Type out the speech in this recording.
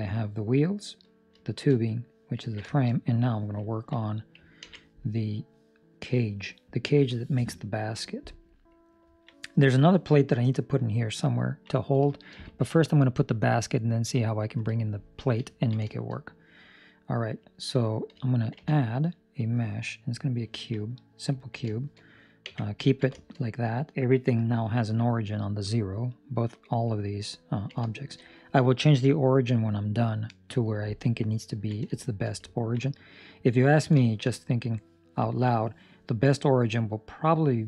I have the wheels, the tubing, which is the frame, and now I'm going to work on the cage that makes the basket. There's another plate that I need to put in here somewhere to hold, but first I'm going to put the basket and then see how I can bring in the plate and make it work. Alright, so I'm going to add a mesh, and it's going to be a cube, simple cube. Keep it like that. Everything now has an origin on the 0, all of these objects. I will change the origin when I'm done to where I think it needs to be. It's the best origin. If you ask me, just thinking out loud, the best origin will probably